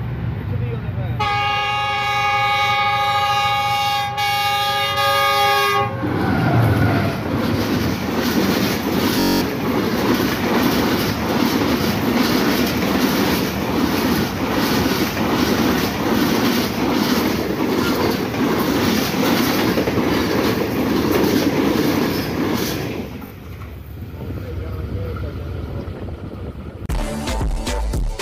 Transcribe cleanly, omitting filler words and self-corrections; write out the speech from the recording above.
(no speech)